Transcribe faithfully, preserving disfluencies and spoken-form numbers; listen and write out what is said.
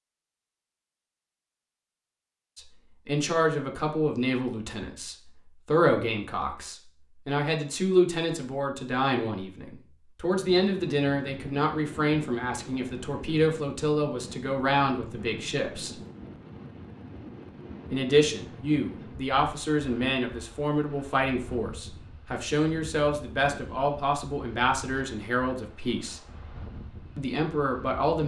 in charge of a couple of naval lieutenants, thorough gamecocks, and I had the two lieutenants aboard to dine one evening. Towards the end of the dinner, they could not refrain from asking if the torpedo flotilla was to go round with the big ships. In addition, you, the officers and men of this formidable fighting force, have shown yourselves the best of all possible ambassadors and heralds of peace. The Emperor, by all the